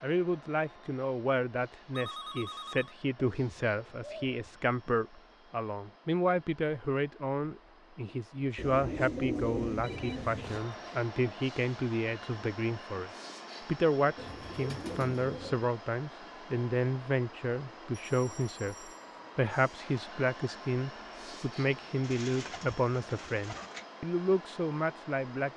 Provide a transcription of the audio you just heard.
I really would like to know where that nest is, said he to himself as he scampered along. Meanwhile, Peter hurried on in his usual happy-go-lucky fashion until he came to the edge of the green forest. Peter watched him thunder several times and then ventured to show himself. Perhaps his black skin would make him be looked upon as a friend. He looked so much like Black